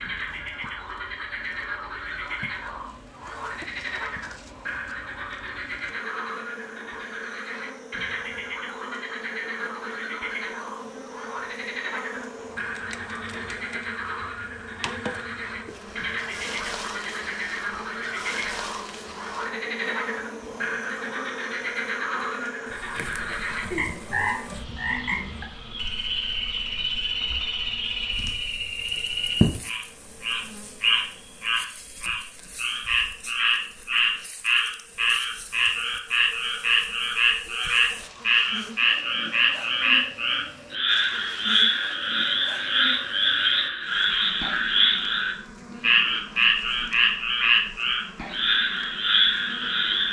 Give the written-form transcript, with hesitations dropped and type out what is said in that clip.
(no speech)